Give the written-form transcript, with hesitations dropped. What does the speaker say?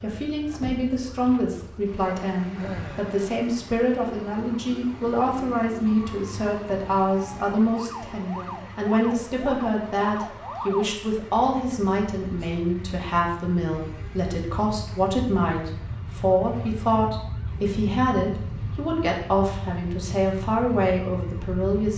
"Your feelings may be the strongest," replied Anne, "but the same spirit of analogy will authorize me to assert that ours are the most tender." And when the skipper heard that, he wished with all his might and main to have the mill, let it cost what it might; for, he thought, if he had it, he would get off having to sail far away over the perilous